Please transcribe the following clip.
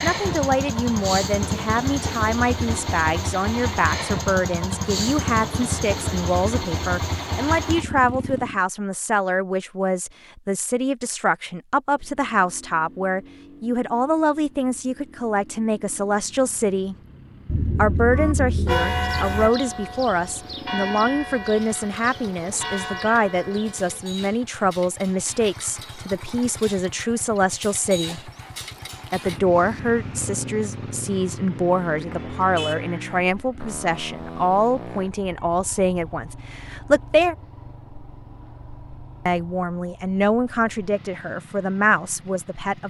Nothing delighted you more than to have me tie my goose bags on your backs or burdens, give you hats and sticks and rolls of paper, and let you travel through the house from the cellar, which was the city of destruction, up to the housetop, where you had all the lovely things you could collect to make a celestial city. Our burdens are here, our road is before us, and the longing for goodness and happiness is the guide that leads us through many troubles and mistakes to the peace which is a true celestial city. At the door, her sisters seized and bore her to the parlor in a triumphal procession, all pointing and all saying at once, "Look there!" warmly, and no one contradicted her, for the mouse was the pet of